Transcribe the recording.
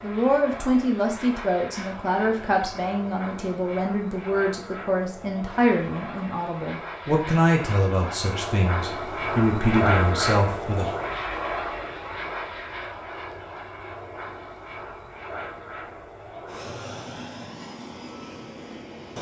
The roar of 20 lusty throats and the clatter of cups banging on the table rendered the words of the chorus entirely inaudible. "What can I tell about such things?" he repeated to himself with a